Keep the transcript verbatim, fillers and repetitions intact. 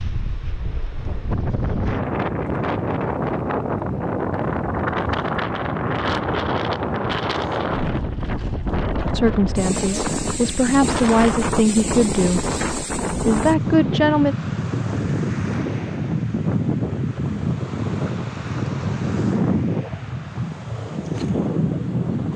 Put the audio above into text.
Circumstances was perhaps the wisest thing he could do. Is that good, gentlemen?